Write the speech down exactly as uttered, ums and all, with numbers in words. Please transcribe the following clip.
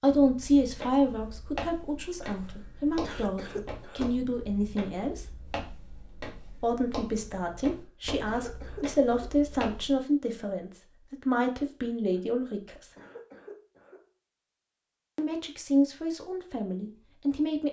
I don't see as fireworks could help Uçu's auto, remarked Dorothy. Can you do anything else? Oughtn't we be starting? She asked, with a lofty assumption of indifference that might have been Lady Ulrica's. "Magic things for his own family, and he made me